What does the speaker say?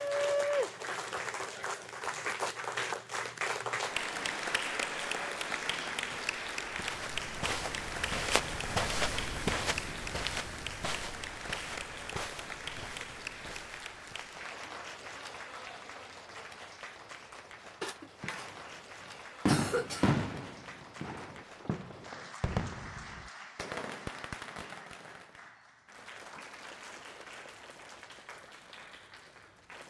(no speech)